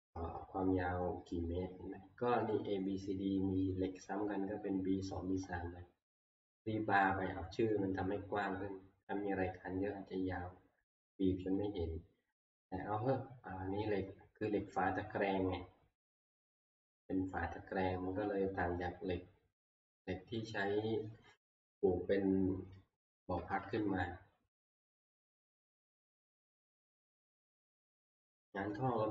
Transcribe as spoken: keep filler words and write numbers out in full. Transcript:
ความยาวกี่เมตรนะก็นี่ A B C D มีเหล็กซ้ำกันก็เป็น B สอง B สามเลยรีบาร์ไปเอาชื่อมันทำให้กว้างขึ้นถ้ามีอะไรคันเยอะอาจจะยาวบีบจนไม่เห็นแต่เอาเถอะอันนี้เหล็กคือเหล็กฝาตะแกรงไงเป็นฝาตะแกรงมันก็เลยต่างจากเหล็กเหล็กที่ใช้ปลูกเป็นบ่อพักขึ้นมางานท่อ